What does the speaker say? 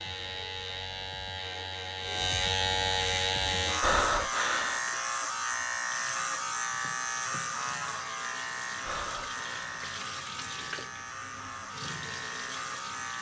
(no speech)